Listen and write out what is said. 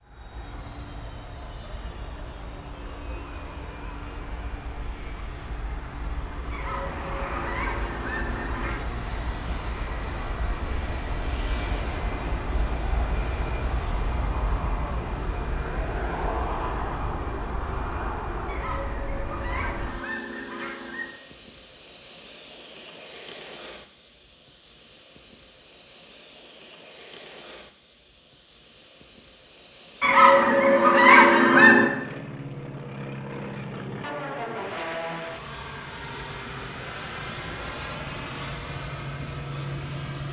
(no speech)